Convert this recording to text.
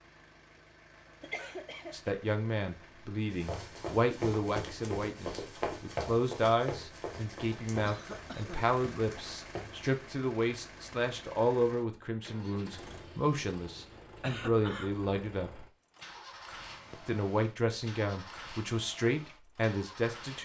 It's that young man, bleeding, white with a waxen whiteness, with closed eyes and gaping mouth and pallid lips, stripped to the waist, slashed all over with crimson wounds, motionless and brilliantly lighted up, in a white dressing gown, which was straight and as destitute